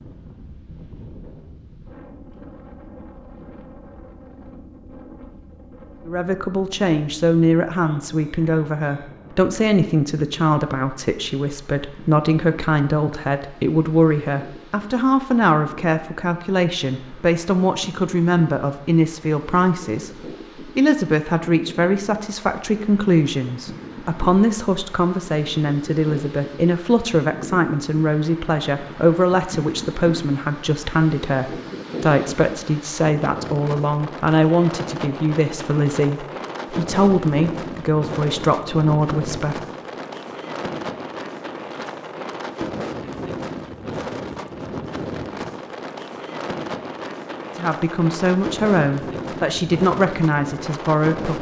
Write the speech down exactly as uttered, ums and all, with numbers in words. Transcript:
Irrevocable change so near at hand, sweeping over her. Don't say anything to the child about it, she whispered, nodding her kind old head. It would worry her. After half an hour of careful calculation, based on what she could remember of Innisfield prices, Elizabeth had reached very satisfactory conclusions. Upon this hushed conversation entered Elizabeth, in a flutter of excitement and rosy pleasure, over a letter which the postman had just handed her. I expected you to say that all along, and I wanted to give you this for Lizzie. You told me, the girl's voice dropped to an awed whisper. It had become so much her own that she did not recognise it as borrowed property.